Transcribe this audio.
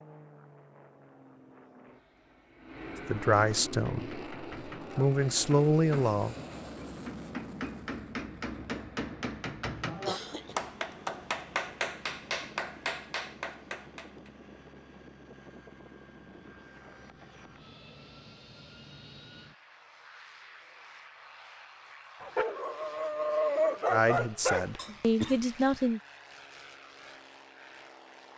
The dry stone, moving slowly along. The guide had said, "He did not